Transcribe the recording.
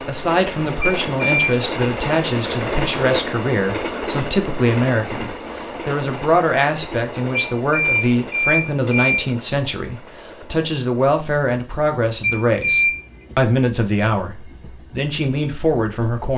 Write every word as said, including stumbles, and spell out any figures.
Aside from the personal interest that attaches to the picturesque career, so typically American, there is a broader aspect in which the work of the Franklin of the nineteenth century touches the welfare and progress of the race. Five minutes of the hour. Then she leaned forward from her corner.